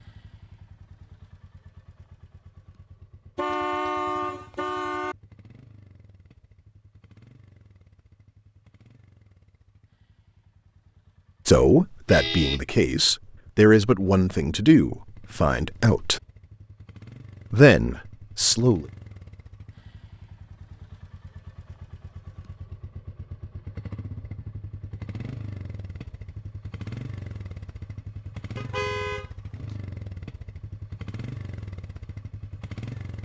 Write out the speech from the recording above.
So, that being the case, there is but one thing to do: find out. Then, slowly,